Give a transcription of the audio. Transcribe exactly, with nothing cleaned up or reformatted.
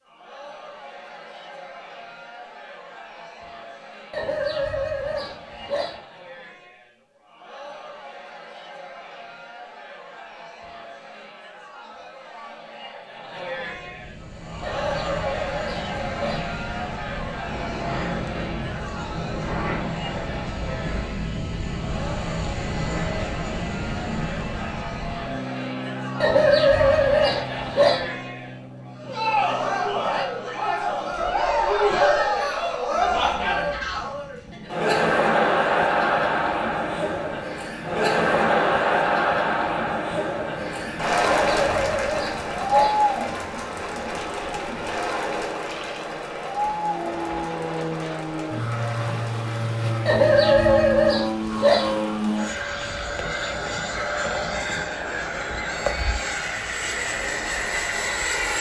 (no speech)